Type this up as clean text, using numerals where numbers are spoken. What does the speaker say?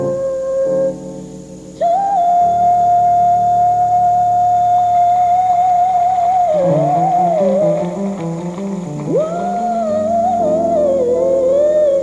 (no speech)